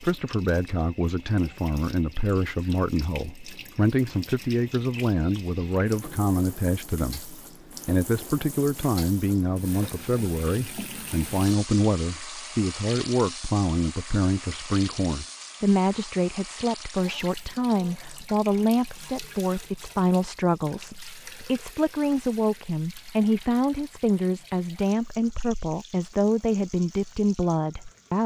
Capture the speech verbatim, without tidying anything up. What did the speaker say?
Christopher Badcock was a tenant farmer in the parish of Martinhull, renting some fifty acres of land with a right of common attached to them. And at this particular time, being now the month of February, and fine open weather, he was hard at work plowing and preparing for spring corn. The magistrate had slept for a short time, while the lamp set forth its final struggles. Its flickerings awoke him, and he found his fingers as damp and purple as though they had been dipped in blood.